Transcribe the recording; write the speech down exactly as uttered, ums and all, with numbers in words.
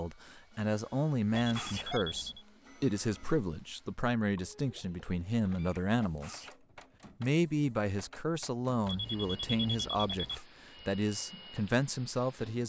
and as only man can curse, it is his privilege, the primary distinction between him and other animals. Maybe by his curse alone he will attain his object, that is, convince himself that he has